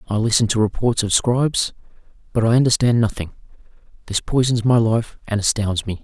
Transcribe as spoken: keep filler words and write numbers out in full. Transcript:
I listen to reports of scribes, but I understand nothing. This poisons my life and astounds me.